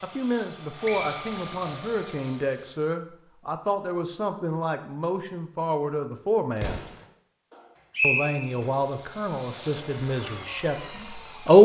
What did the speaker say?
A few minutes before I came upon hurricane deck, sir, I thought there was something like motion forward of the foremast. Pennsylvania, while the colonel assisted Mrs. Shepherd.